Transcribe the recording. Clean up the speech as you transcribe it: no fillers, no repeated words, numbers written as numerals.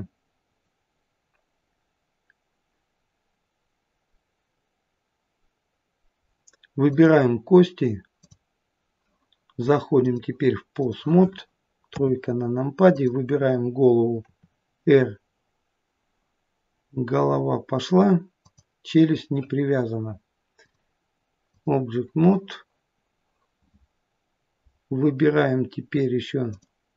Выбираем кости. Заходим теперь в Pose Mode. Тройка на нампаде. Выбираем голову R. Голова пошла. Челюсть не привязана. Object Mode. Выбираем теперь еще